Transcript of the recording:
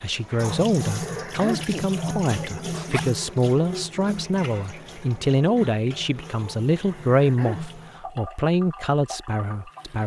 As she grows older, eyes become quieter, figures smaller, stripes narrower, until in old age she becomes a little grey moth or plain coloured sparrow.